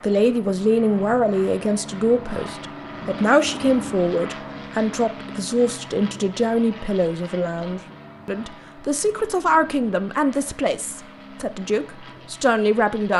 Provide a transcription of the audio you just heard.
The lady was leaning wearily against the doorpost, but now she came forward and dropped exhausted into the downy pillows of the lounge. "The secrets of our kingdom and this place," said the Duke, sternly rapping down